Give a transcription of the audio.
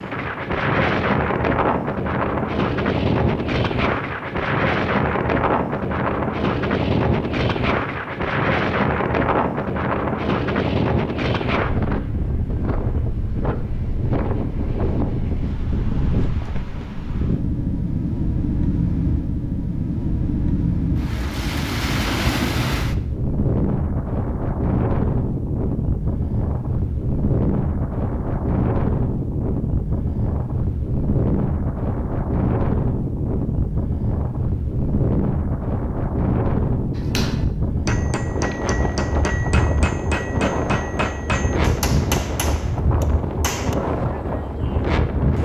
(no speech)